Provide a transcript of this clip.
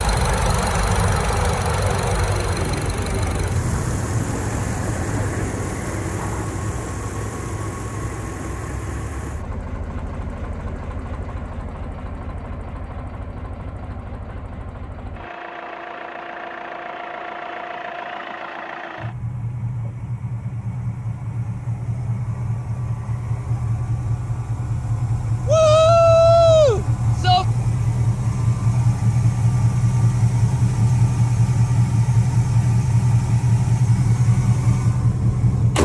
(no speech)